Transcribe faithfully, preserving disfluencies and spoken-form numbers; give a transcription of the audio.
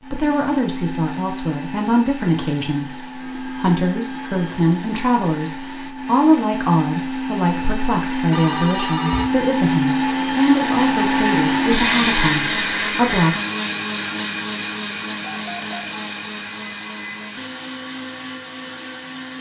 But there were others who saw elsewhere and on different occasions. Hunters, herdsmen, and travelers, all alike awed, alike perplexed by the apparition. There is a him, and it's also stated with a hat upon it, a black